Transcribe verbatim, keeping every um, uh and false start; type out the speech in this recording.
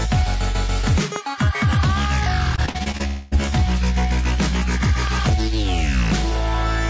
(no speech)